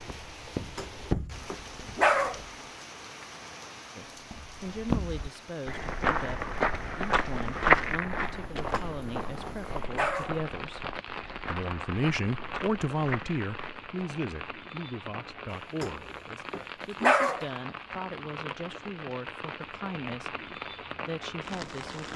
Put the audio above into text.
And generally disposed to hold up each one with one particular colony as preferable to the others. For more information or to volunteer, please visit LibriVox.org. If Mrs. Dunn thought it was a just reward for her kindness that she had this